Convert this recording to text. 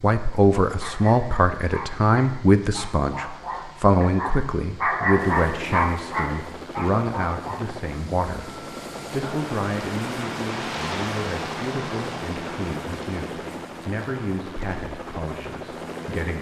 Wipe over a small part at a time with the sponge, following quickly with the wet chamois skin wrung out of the same water. This will dry it immediately and leave it as beautiful and clean as new. Never use patent polishes. Getting